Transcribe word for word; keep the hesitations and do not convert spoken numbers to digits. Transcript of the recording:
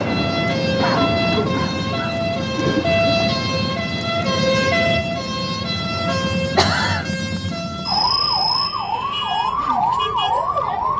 (no speech)